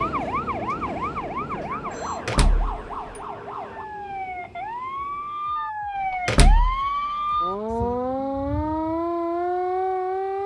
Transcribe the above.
(no speech)